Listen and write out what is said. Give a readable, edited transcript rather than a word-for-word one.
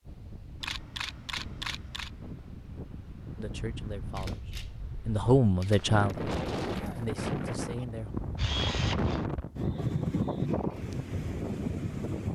the church of their fathers, in the home of their childhood, and they seem to stay in their home.